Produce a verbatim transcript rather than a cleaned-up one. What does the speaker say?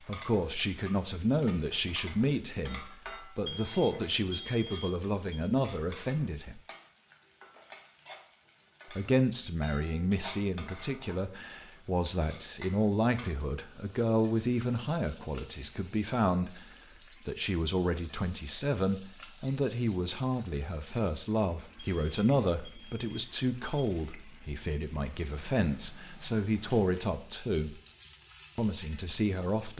Of course, she could not have known that she should meet him, but the thought that she was capable of loving another offended him. Against marrying Missy in particular was that, in all likelihood, a girl with even higher qualities could be found, that she was already twenty-seven, and that he was hardly her first love. He wrote another, but it was too cold. He feared it might give offence, so he tore it up too, promising to see her often.